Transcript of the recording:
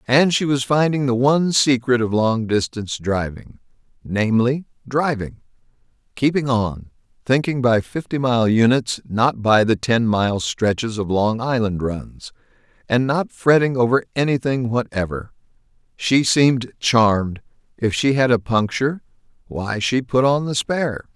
And she was finding the one secret of long-distance driving, namely driving. Keeping on, thinking by 50-mile units, not by the 10-mile stretches of Long Island runs, and not fretting over anything whatever. She seemed charmed. If she had a puncture, why, she put on the spare.